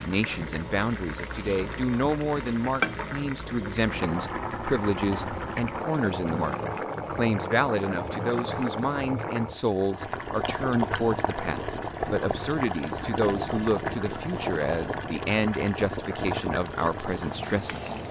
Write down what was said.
nations and boundaries of today do no more than mark claims to exemptions, privileges, and corners in the market, claims valid enough to those whose minds and souls are turned towards the past, but absurdities to those who look to the future as the end and justification of our present stresses.